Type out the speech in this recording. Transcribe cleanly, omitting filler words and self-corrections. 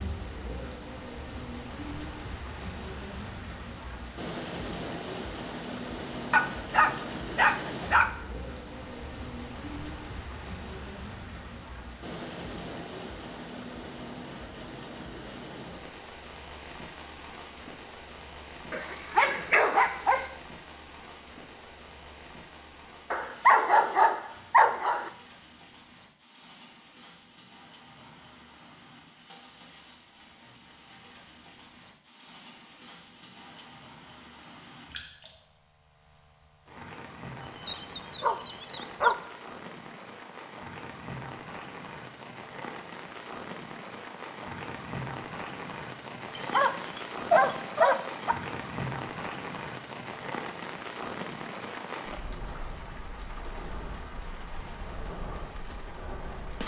(no speech)